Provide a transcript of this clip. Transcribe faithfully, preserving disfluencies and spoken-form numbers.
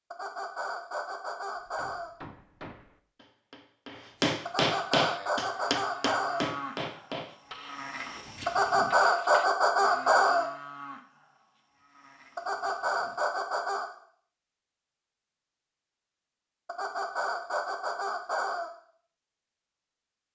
(no speech)